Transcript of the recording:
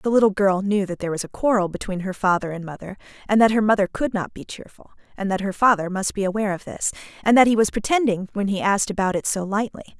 The little girl knew that there was a quarrel between her father and mother, and that her mother could not be cheerful, and that her father must be aware of this, and that he was pretending when he asked about it so lightly.